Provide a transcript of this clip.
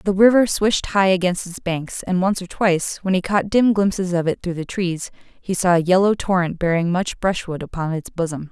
The river swished high against its banks, and once or twice, when he caught dim glimpses of it through the trees, he saw a yellow torrent bearing much brushwood upon its bosom.